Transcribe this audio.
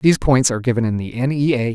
These points are given in the NEA